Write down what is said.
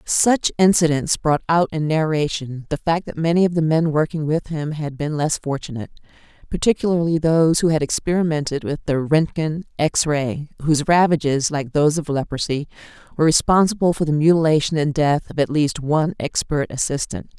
Such incidents brought out in narration the fact that many of the men working with him had been less fortunate, particularly those who had experimented with the Röntgen X-ray, whose ravages, like those of leprosy, were responsible for the mutilation and death of at least one expert assistant.